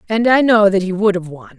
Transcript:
And I know that he would have won.